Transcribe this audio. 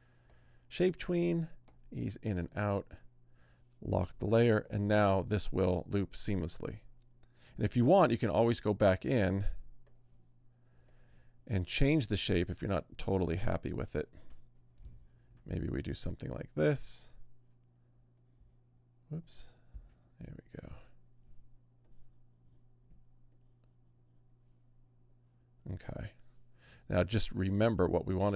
shape tween, ease in and out, lock the layer, and now this will loop seamlessly. And if you want, you can always go back in and change the shape if you're not totally happy with it. Maybe we do something like this. Whoops. There we go. Okay. Now just remember what we want